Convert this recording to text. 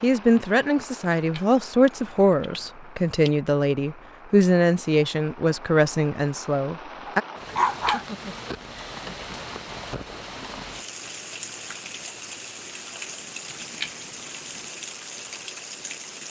He has been threatening society with all sorts of horrors, continued the lady, whose enunciation was caressing and slow.